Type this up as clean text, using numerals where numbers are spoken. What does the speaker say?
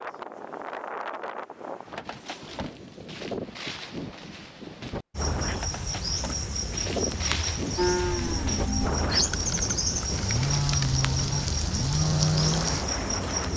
(no speech)